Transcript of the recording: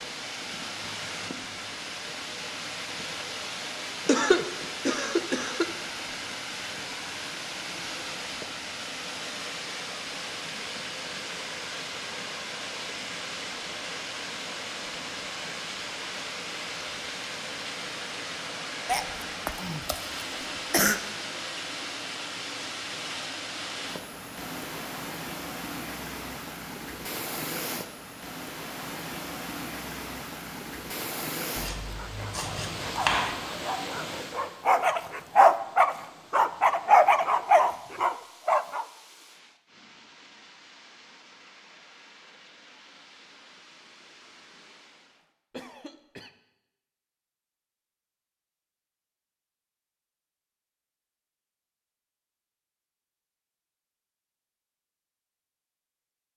(no speech)